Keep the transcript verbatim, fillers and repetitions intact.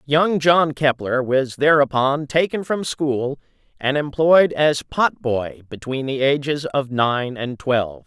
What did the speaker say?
Young John Kepler was thereupon taken from school and employed as potboy between the ages of nine and twelve.